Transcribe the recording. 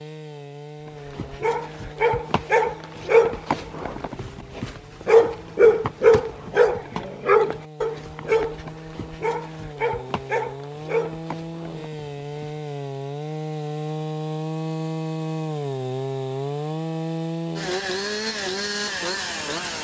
(no speech)